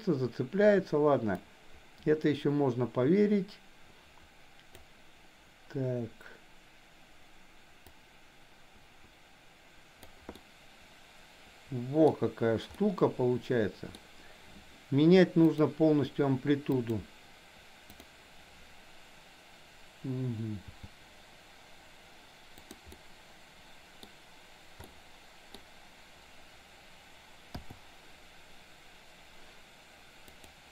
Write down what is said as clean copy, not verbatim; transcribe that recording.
зацепляется, ладно. Это еще можно поверить. Так. Во, какая штука получается. Менять нужно полностью амплитуду. Угу.